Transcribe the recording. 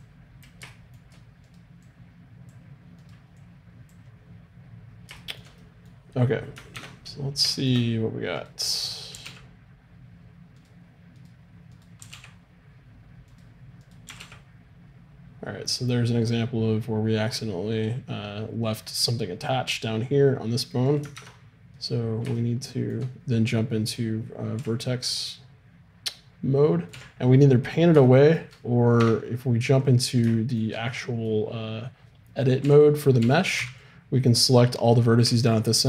Okay, so let's see what we got. All right, so there's an example of where we accidentally left something attached down here on this bone. So we need to then jump into vertex mode, and we can either paint it away, or if we jump into the actual edit mode for the mesh, we can select all the vertices down at this end.